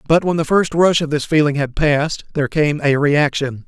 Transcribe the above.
But when the first rush of this feeling had passed, there came a reaction.